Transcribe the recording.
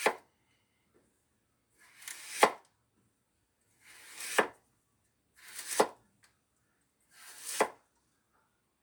(no speech)